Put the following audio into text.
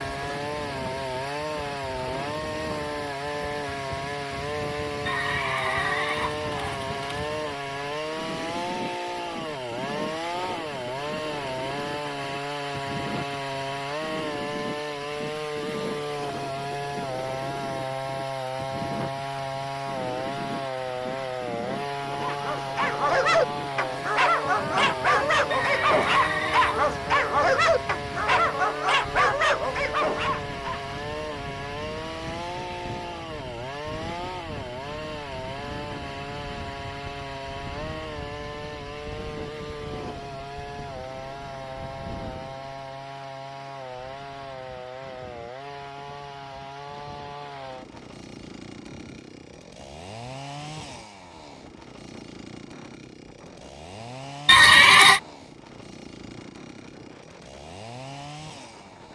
(no speech)